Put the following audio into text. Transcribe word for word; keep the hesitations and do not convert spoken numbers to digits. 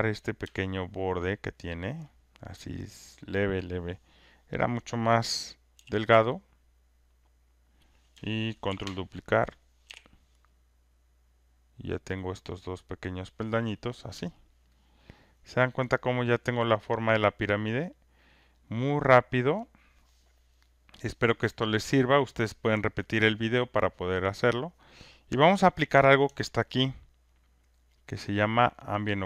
este pequeño borde que tiene, así leve, leve. Era mucho más delgado. Y control duplicar. Y ya tengo estos dos pequeños peldañitos así. ¿Se dan cuenta cómo ya tengo la forma de la pirámide? Muy rápido. Espero que esto les sirva. Ustedes pueden repetir el video para poder hacerlo. Y vamos a aplicar algo que está aquí, que se llama Ambient